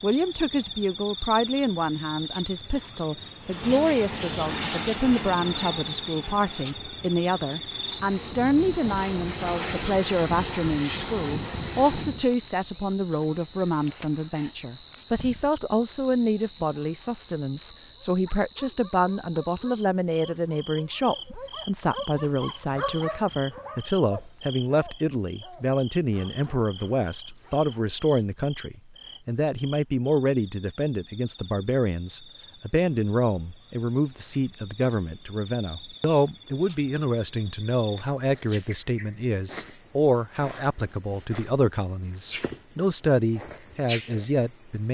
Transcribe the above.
William took his bugle proudly in one hand and his pistol, the glorious result of a dip in the bran tub at a school party, in the other, and sternly denying themselves the pleasure of afternoon school, off the two set upon the road of romance and adventure. But he felt also in need of bodily sustenance, so he purchased a bun and a bottle of lemonade at a neighbouring shop, and sat by the roadside to recover. Attila, having left Italy, Valentinian, Emperor of the West, thought of restoring the country, and that he might be more ready to defend it against the barbarians, abandoned Rome and removed the seat of the government to Ravenna. Though it would be interesting to know how accurate this statement is, or how applicable to the other colonies, no study has as yet been made.